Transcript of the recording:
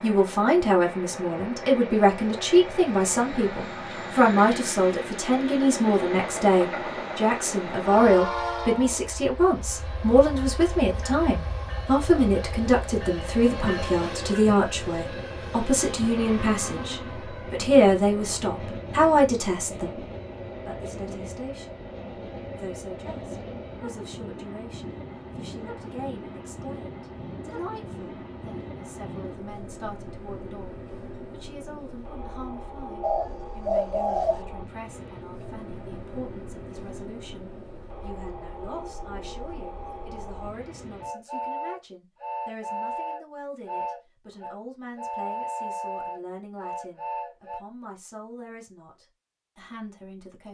You will find, however, Miss Morland, it would be reckoned a cheap thing by some people, for I might have sold it for 10 guineas more the next day. Jackson, of Oriel, bid me 60 at once. Morland was with me at the time. Half a minute conducted them through the pump yard to the archway, opposite to Union Passage, but here they were stopped. How I detest them! But the steady station, though so just, was of short duration, for she looked again and exclaimed, "Delightful!" Then, as several of the men started toward the door, "But she is old and wouldn't harm a fly." It remained only for her to impress upon Aunt Fanny the importance of this resolution. "You had no loss, I assure you. It is the horridest nonsense you can imagine. There is nothing in the world in it but an old man's playing at seesaw and learning Latin. Upon my soul there is not." Hand her into the coach.